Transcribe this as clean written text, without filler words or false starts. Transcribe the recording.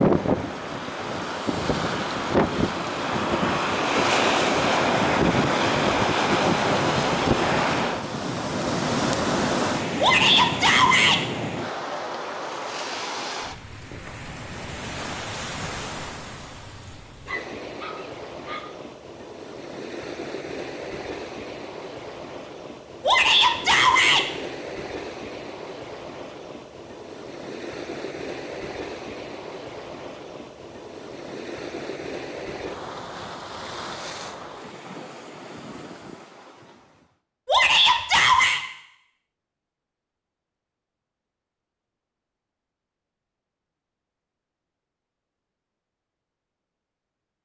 (no speech)